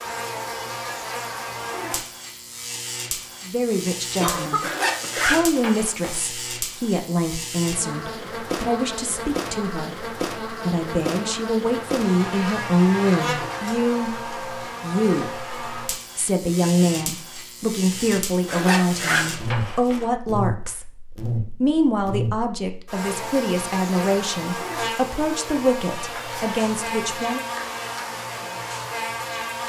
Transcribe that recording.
Very rich gentleman. Tell your mistress, he at length answered, that I wish to speak to her, and I beg she will wait for me in her own room. You, said the young man, looking fearfully around him. Oh, what larks! Meanwhile, the object of this hideous admiration approached the wicket, against which one